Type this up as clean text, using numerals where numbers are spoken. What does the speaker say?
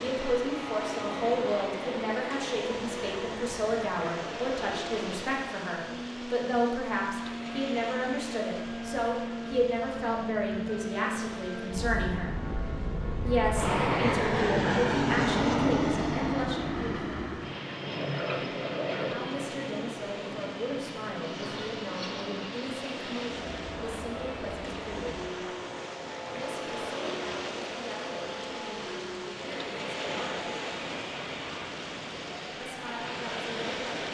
The imposing force of the whole world could never have shaken his faith in Priscilla Dower or touched his respect for her. But though, perhaps, he had never understood it, so he had never felt very enthusiastically concerning her. Yes, answered Peter, with the action of please and blushing beautifully. How Mr. Dinslow would have smiled if he had known what an innocent commotion his simple presence created. This was so